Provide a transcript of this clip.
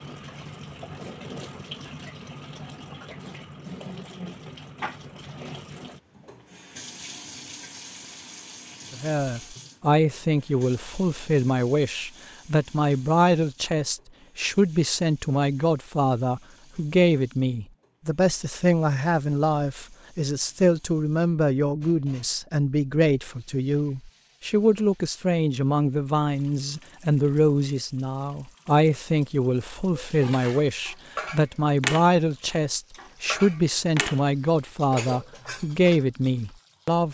I think you will fulfill my wish that my bridal chest should be sent to my godfather who gave it me. The best thing I have in life is still to remember your goodness and be grateful to you." She would look strange among the vines and the roses now. "I think you will fulfill my wish that my bridal chest should be sent to my godfather who gave it me. Love